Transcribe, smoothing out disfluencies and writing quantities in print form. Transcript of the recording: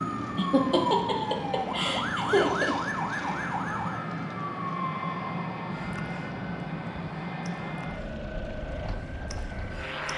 (no speech)